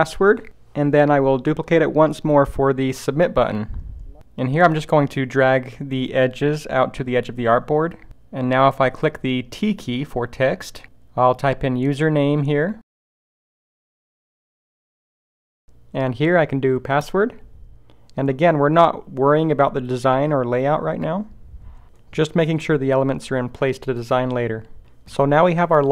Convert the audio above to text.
password, and then I will duplicate it once more for the submit button. And here I'm just going to drag the edges out to the edge of the artboard. And now if I click the T key for text, I'll type in username here. And here I can do password. And again, we're not worrying about the design or layout right now. Just making sure the elements are in place to design later. So now we have our